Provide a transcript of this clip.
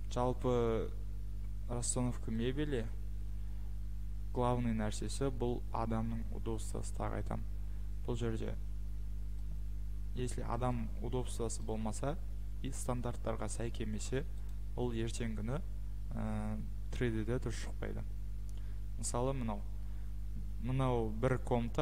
Жалпы расстановка мебели главный нәрсесі бұл адамның удобствосы, тағы айтам. Бұл жерде если адам удобствосы болмаса и стандарттарға сай келмесе, ол ертең күні 3D-де дұрыс шықпайды. Мысалы, мынау бір комната